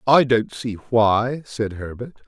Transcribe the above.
"I don't see why," said Herbert.